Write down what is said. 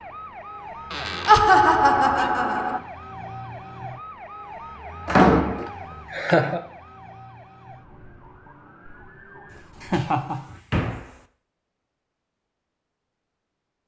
(no speech)